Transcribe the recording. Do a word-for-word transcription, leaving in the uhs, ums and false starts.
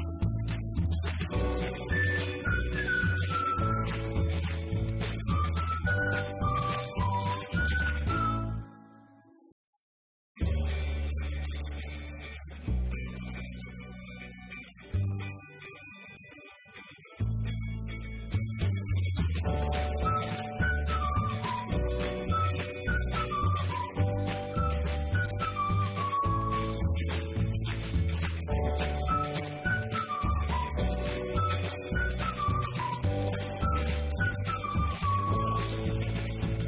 (no speech)